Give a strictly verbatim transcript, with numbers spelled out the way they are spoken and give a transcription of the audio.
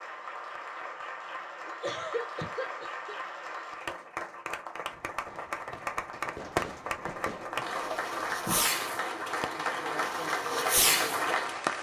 (no speech)